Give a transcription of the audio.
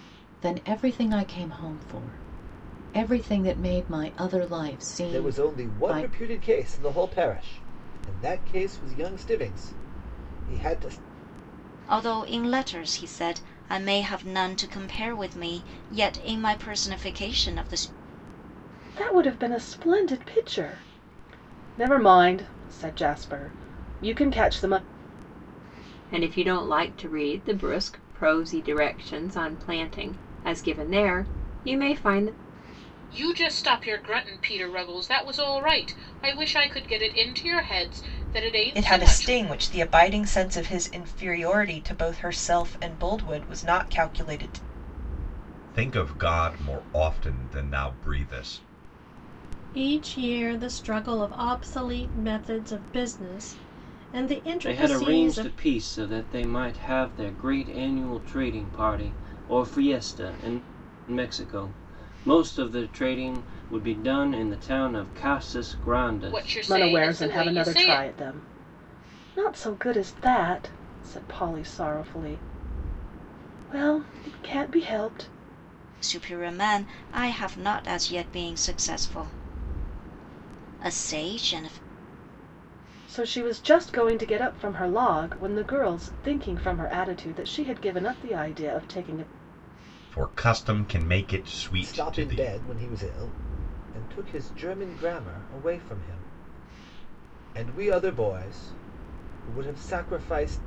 than everything I came home for. Everything that made my other life seem... There was only one reputed case in the whole parish, and that case was young Stivvings. He had to... Although in letters, he said, I may have none to compare with me, yet in my personification of the... That would have been a splendid picture. Never mind, said Jasper. You can catch them up. And if you don't like to read the brusque, prosy directions on planting, as given there, you may find them... You just stop your gruntin', Peter Ruggles. That was all right. I wish I could get it into your heads that it ain't. It had a sting which the abiding sense of his inferiority to both herself and Boldwood was not calculated to... Think of God more often than thou breathest. Each year the struggle of obsolete methods of business and the intricacies They had arranged a peace so that they might have their great annual trading party, or fiesta, in Mexico. Most of the trading would be done in the town of Casas Grandes. Unawares and have another try at them. Not so good as that, said Polly sorrowfully. Well, it can't be helped. Superior man, I have not as yet been successful. A sage and a... So she was just going to get up from her log when the girls, thinking from her attitude that she had given up the idea of taking a... For custom can make it sweet stopped to thee. Stopped in bed when he was ill, and took his German grammar away from him. And we other boys, who would have sacrificed